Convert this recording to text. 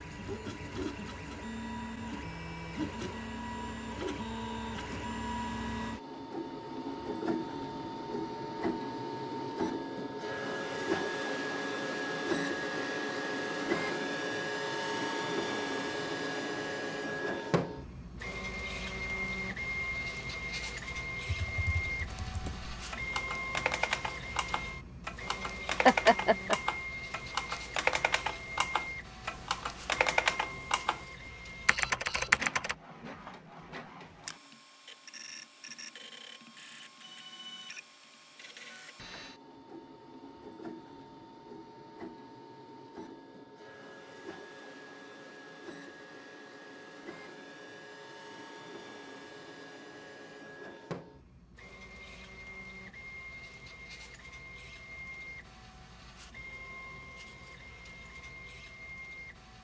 (no speech)